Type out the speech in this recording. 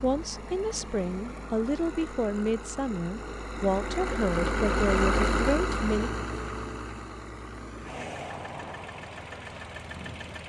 Once in the spring, a little before midsummer, Walter heard that there was a great many